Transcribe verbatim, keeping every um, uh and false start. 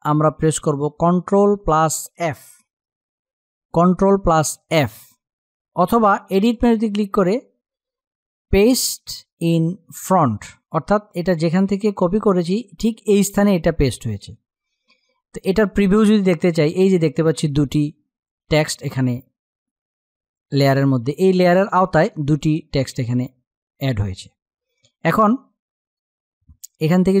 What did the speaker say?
আমরা প্রেস করব control plus F, control plus F, অথবা এডিট মেনুতে ক্লিক করে পেস্ট ইন ফ্রন্ট, অর্থাৎ এটা যেখান থেকে কপি করেছি ঠিক এই স্থানে এটা পেস্ট হয়েছে। তো এটার প্রিভিউ যদি দেখতে চাই, এই যে দেখতে পাচ্ছি দুটি টেক্সট এখানে লেয়ারের মধ্যে, এই লেয়ারের আওতায় দুটি টেক্সট এখানে অ্যাড হয়েছে। এখন এখান থেকে